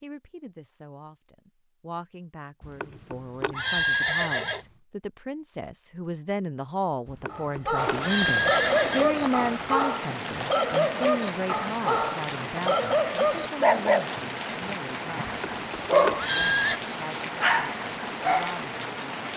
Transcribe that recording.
He repeated this so often, walking backward and forward in front of the palace, that the princess, who was then in the hall with the 24 windows, hearing a man cry something, and seeing a great hall crowding about him, took one of the windows,